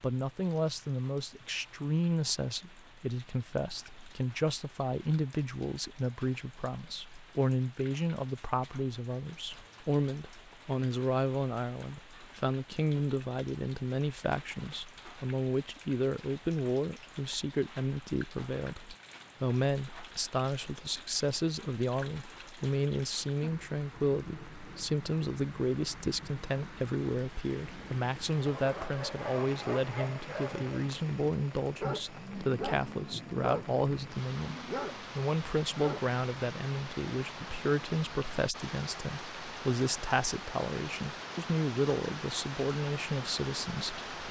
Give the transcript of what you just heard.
but nothing less than the most extreme necessity, it is confessed, can justify individuals in a breach of promise, or an invasion of the properties of others. Ormond, on his arrival in Ireland, found the kingdom divided into many factions, among which either open war or secret enmity prevailed, though men, astonished with the successes of the army, remained in seeming tranquillity. Symptoms of the greatest discontent everywhere appeared. The maxims of that prince had always led him to give a reasonable indulgence to the Catholics throughout all his dominion, and one principal ground of that enmity which the Puritans professed against him was this tacit toleration. He knew little of the subordination of citizens,